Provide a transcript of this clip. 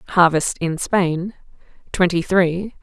Harvest in Spain, 23.